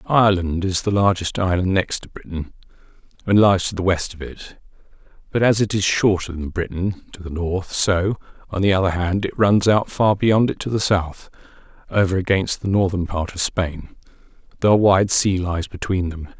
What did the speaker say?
Ireland is the largest island next to Britain and lies to the west of it. But as it is shorter than Britain to the north, so, on the other hand, it runs out far beyond it to the south, over against the northern part of Spain, though a wide sea lies between them,